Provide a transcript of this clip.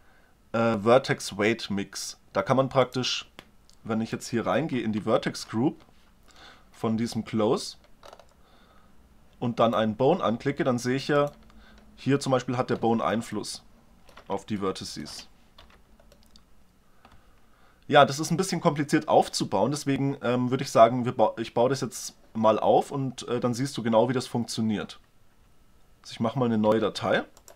Vertex Weight Mix. Da kann man praktisch, wenn ich jetzt hier reingehe in die Vertex Group von diesem Close und dann einen Bone anklicke, dann sehe ich ja, hier zum Beispiel hat der Bone Einfluss auf die Vertices. Ja, das ist ein bisschen kompliziert aufzubauen, deswegen würde ich sagen, ich baue das jetzt mal auf und dann siehst du genau, wie das funktioniert. Also ich mache mal eine neue Datei